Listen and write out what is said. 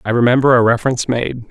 I remember a reference made